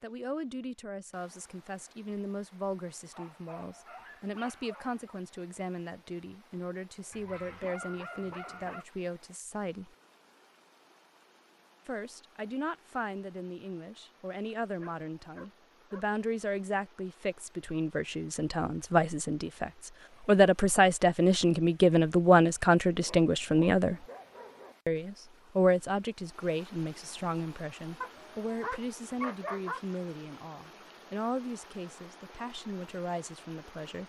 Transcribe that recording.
that we owe a duty to ourselves is confessed even in the most vulgar system of morals, and it must be of consequence to examine that duty in order to see whether it bears any affinity to that which we owe to society. First, I do not find that in the English, or any other modern tongue, the boundaries are exactly fixed between virtues and talents, vices and defects, or that a precise definition can be given of the one as contradistinguished from the other. Or where its object is great and makes a strong impression, or where it produces any degree of humility and awe. In all of these cases, the passion which arises from the pleasure